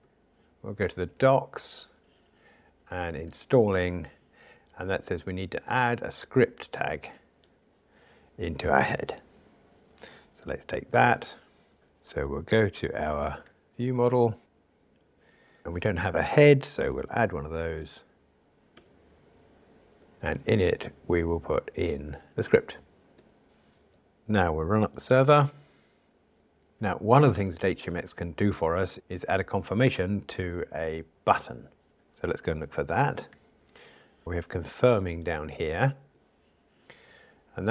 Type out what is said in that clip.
We'll go to the docs and installing, and that says we need to add a script tag into our head. So let's take that. So we'll go to our view model, and we don't have a head, so we'll add one of those. And in it, we will put in the script. Now we'll run up the server. Now, one of the things that HTMX can do for us is add a confirmation to a button. So let's go and look for that. We have confirming down here.